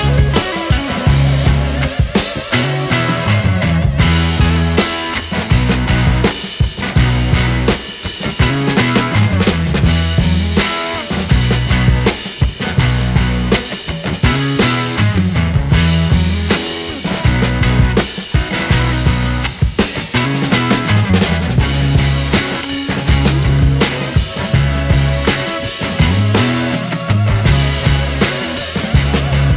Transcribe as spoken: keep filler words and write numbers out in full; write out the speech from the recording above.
(no speech)